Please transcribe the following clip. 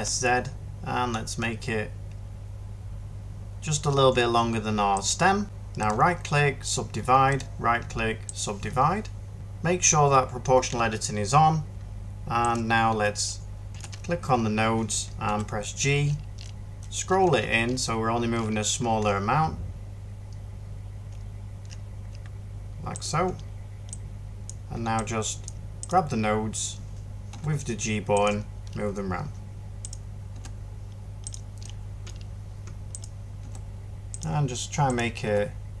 SZ, and let's make it just a little bit longer than our stem. Now right click, subdivide, right click, subdivide. Make sure that proportional editing is on, and now let's click on the nodes and press G, scroll it in so we're only moving a smaller amount, like so, and now just grab the nodes with the G button, move them around. And just try and make it